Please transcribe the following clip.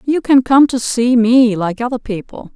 You can come to see me like other people.